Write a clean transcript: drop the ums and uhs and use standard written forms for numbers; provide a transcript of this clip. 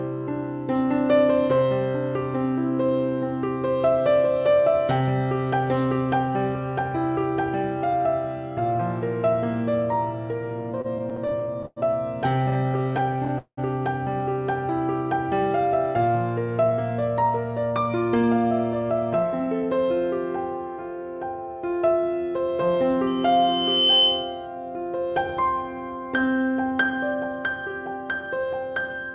(no speech)